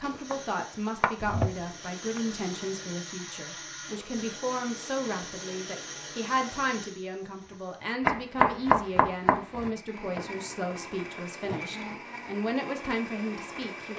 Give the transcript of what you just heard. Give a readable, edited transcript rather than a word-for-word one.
Comfortable thoughts must be got rid of by good intentions for the future, which can be formed so rapidly that he had time to be uncomfortable and to become easy again before Mr. Poyser's slow speech was finished. And when it was time for him to speak, he